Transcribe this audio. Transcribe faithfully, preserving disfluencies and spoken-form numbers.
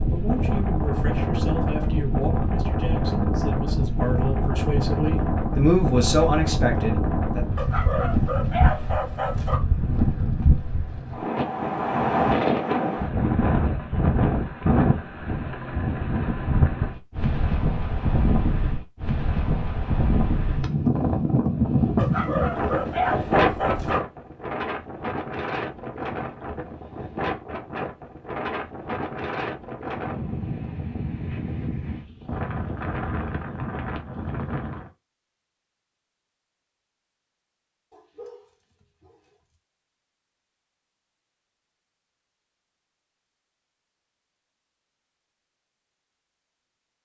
"But won't you refresh yourself after your walk, Mister Jackson?" said Missus Bardell persuasively. The move was so unexpected that